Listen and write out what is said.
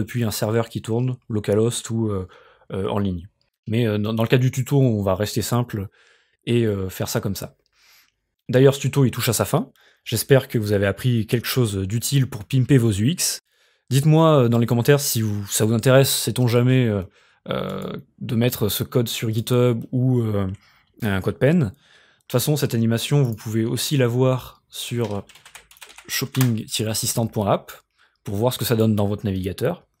depuis un serveur qui tourne, localhost ou en ligne. Mais dans le cas du tuto, on va rester simple et faire ça comme ça. D'ailleurs, ce tuto il touche à sa fin. J'espère que vous avez appris quelque chose d'utile pour pimper vos UX. Dites-moi dans les commentaires si ça vous intéresse, sait-on jamais, de mettre ce code sur GitHub ou un CodePen. De toute façon, cette animation, vous pouvez aussi la voir sur shopping-assistant.app pour voir ce que ça donne dans votre navigateur.